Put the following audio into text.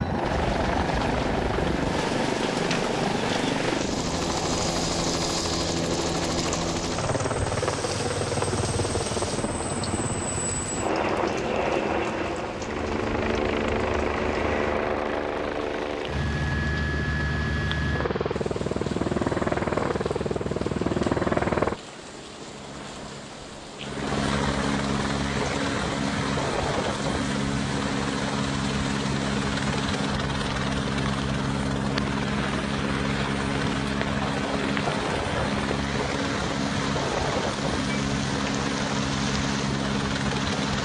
(no speech)